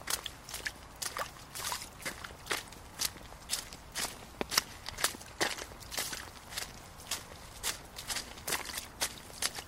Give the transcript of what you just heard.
(no speech)